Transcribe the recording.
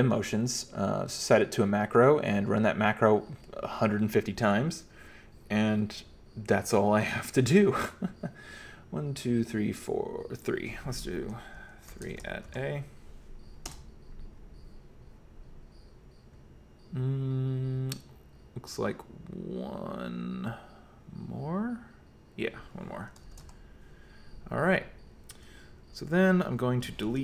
motions, set it to a macro and run that macro 150 times, and that's all I have to do. 1, 2, 3, 4, 3. Let's do 3 at A. Looks like one more. Yeah, one more. All right. So then I'm going to delete